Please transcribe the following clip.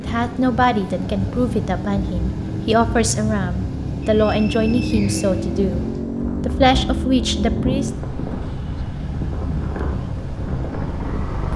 It hath no body that can prove it upon him. He offers a ram, the law enjoining him so to do, the flesh of which the priest